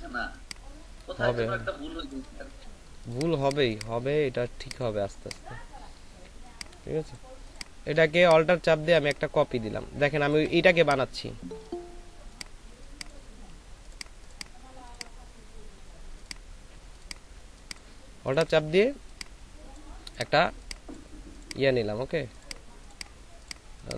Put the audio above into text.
না কোথায় যেন একটা ভুল হয়ে গেছে ভুল হবে এটা ঠিক হবে আস্তে আস্তে ঠিক আছে এটাকে অল্টার চাপ দিয়ে আমি একটা কপি দিলাম দেখেন আমি এটাকে বানাচ্ছি অল্টার চাপ দিয়ে একটা নিলাম ওকে